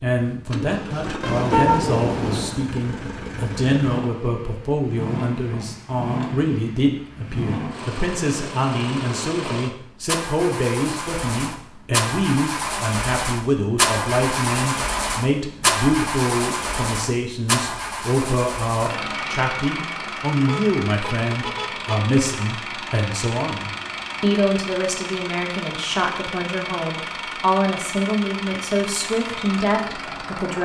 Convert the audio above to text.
And from that part, Kamenetsov was speaking, a general with a portfolio under his arm really did appear. The Princess Ali and Sophie set whole days with me, and we, unhappy widows of like men, made beautiful conversations over our chatty, only you, my friend, are missing, and so on. Needle into the wrist of the American and shot the plunger home, all in a single movement so swift and deft that the